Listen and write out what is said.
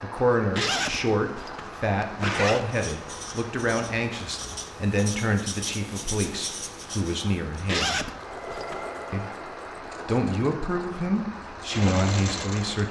The coroner, short, fat, and bald-headed, looked around anxiously and then turned to the chief of police, who was near at hand. "Don't you approve of him?" she went on hastily, searching